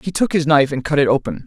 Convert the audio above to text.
He took his knife and cut it open.